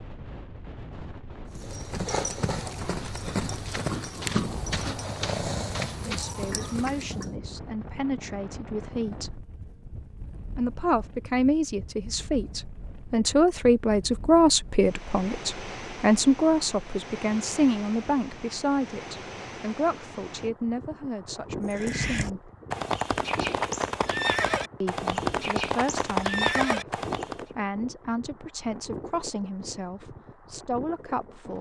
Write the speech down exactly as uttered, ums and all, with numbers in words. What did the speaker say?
The sphere was motionless and penetrated with heat, and the path became easier to his feet. Then two or three blades of grass appeared upon it, and some grasshoppers began singing on the bank beside it, and Gluck thought he had never heard such merry singing. Even for the first time in his life, and, under pretence of crossing himself, stole a cupful